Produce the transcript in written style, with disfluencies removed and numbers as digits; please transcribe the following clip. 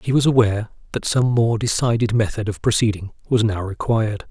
he was aware that some more decided method of proceeding was now required.